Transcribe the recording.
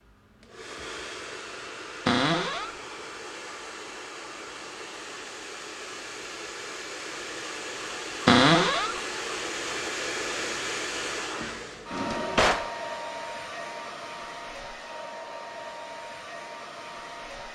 (no speech)